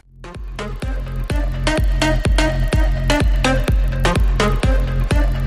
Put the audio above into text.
(no speech)